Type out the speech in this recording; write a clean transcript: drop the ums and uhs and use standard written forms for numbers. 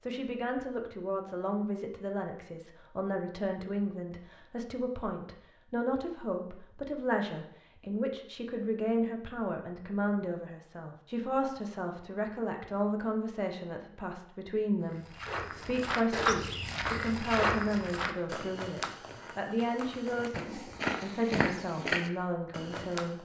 So she began to look towards a long visit to the Lennoxes, on their return to England, as to a point, no not of hope, but of leisure, in which she could regain her power and command over herself. She forced herself to recollect all the conversation that had passed between them, speech by speech. She compelled her memory to go through with it. At the end she rose up and said to herself in a melancholy tone,